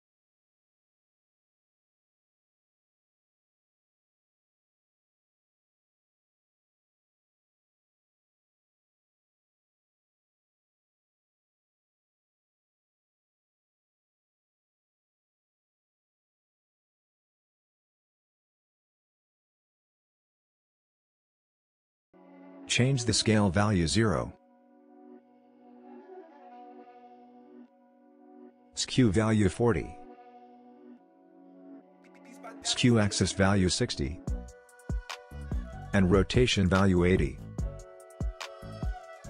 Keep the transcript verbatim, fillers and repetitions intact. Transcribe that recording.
Change the scale value zero. Skew value forty. Skew axis value sixty. And rotation value eighty.